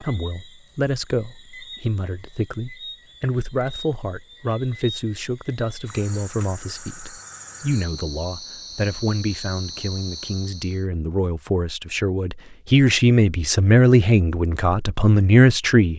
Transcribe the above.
"Come, Will, let us go," he muttered thickly, and with wrathful heart Robin Fitzooth shook the dust of Gamewell from off his feet. "You know the law, that if one be found killing the King's deer in the royal forest of Sherwood, he or she may be summarily hanged when caught upon the nearest tree.